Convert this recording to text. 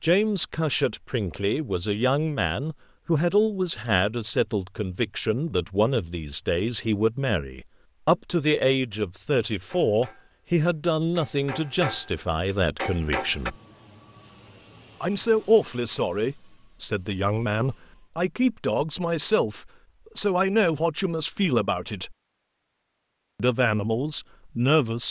James Cushat Prinkly was a young man who had always had a settled conviction that one of these days he would marry. Up to the age of 34, he had done nothing to justify that conviction. "I'm so awfully sorry," said the young man. "I keep dogs myself, so I know what you must feel about it." Of animals, nervous